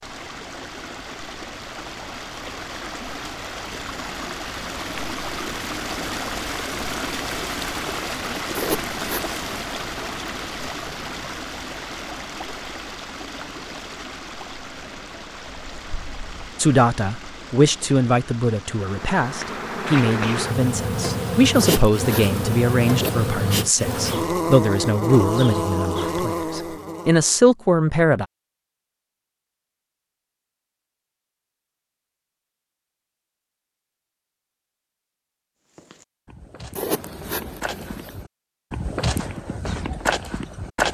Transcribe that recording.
Sudatta wished to invite the Buddha to a repast. He made use of incense. We shall suppose the game to be arranged for a party of 6, though there is no rule limiting the number of players. In a silkworm paradise,